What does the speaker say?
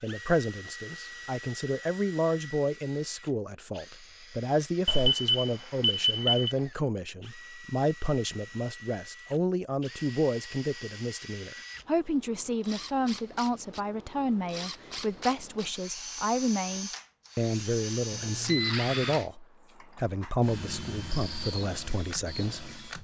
In the present instance, I consider every large boy in this school at fault, but as the offense is one of omission rather than commission, my punishment must rest only on the 2 boys convicted of misdemeanor. Hoping to receive an affirmative answer by return mail, with best wishes, I remain, and very little and C not at all, having pummeled the school pump for the last 20 seconds.